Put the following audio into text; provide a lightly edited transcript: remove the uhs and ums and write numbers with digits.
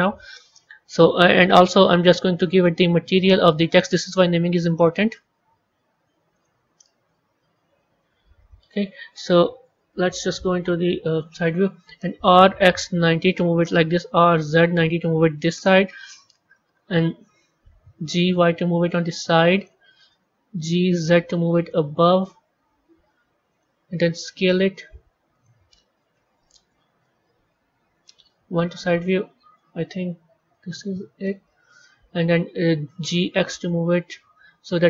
now. So and also I'm just going to give it the material of the text. This is why naming is important. Okay, so let's just go into the side view, and RX90 to move it like this, RZ90 to move it this side, and GY to move it on the side, GZ to move it above, and then scale it. One to side view, I think this is it, and then GX to move it so that